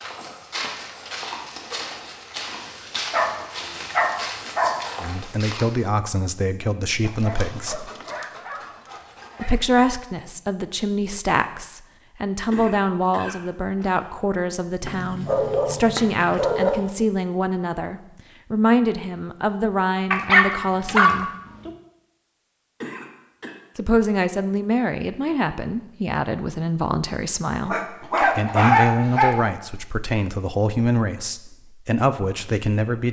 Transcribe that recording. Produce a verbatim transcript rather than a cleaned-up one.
And they killed the oxen as they had killed the sheep and the pigs. The picturesqueness of the chimney stacks and tumble-down walls of the burned-out quarters of the town, stretching out and concealing one another, reminded him of the Rhine and the Colosseum. Supposing I suddenly marry, it might happen, he added with an involuntary smile. And inalienable rights which pertain to the whole human race, and of which they can never be